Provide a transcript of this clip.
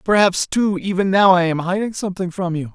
Perhaps, too, even now I am hiding something from you.